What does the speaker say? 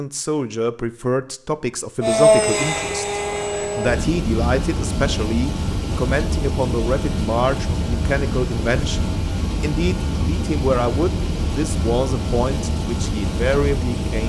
soldier preferred topics of philosophical interest, that he delighted especially in commenting upon the rapid march of mechanical invention. Indeed, lead him where I would, this was a point to which he invariably came